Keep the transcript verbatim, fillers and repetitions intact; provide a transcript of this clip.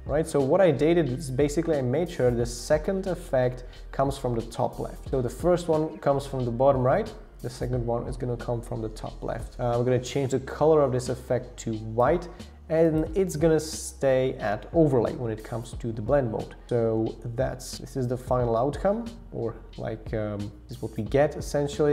right? So what I did is basically I made sure the second effect comes from the top left. So the first one comes from the bottom right, the second one is going to come from the top left. Uh, we're going to change the color of this effect to white, and it's going to stay at overlay when it comes to the blend mode. So that's this is the final outcome, or like um, this is what we get essentially.